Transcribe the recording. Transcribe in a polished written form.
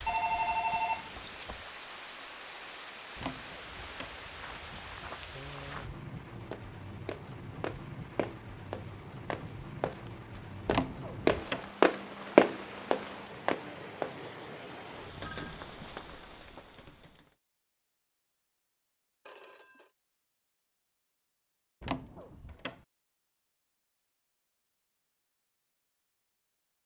(no speech)